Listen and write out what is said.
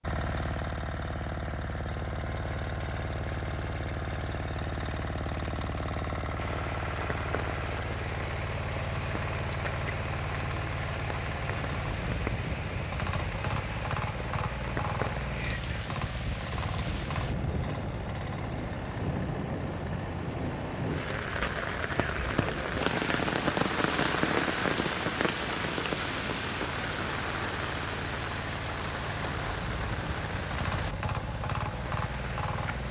(no speech)